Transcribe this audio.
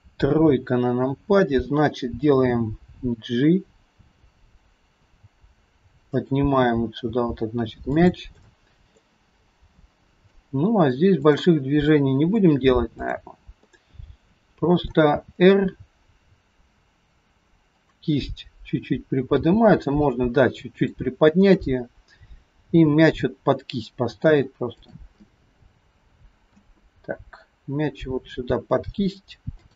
Тройка на нампаде, значит делаем G. Поднимаем вот сюда вот так, значит, мяч. Ну а здесь больших движений не будем делать, наверное. Просто R, кисть чуть-чуть приподнимается, можно, да, чуть-чуть приподнять ее и мяч вот под кисть поставить просто. Так, мяч вот сюда под кисть.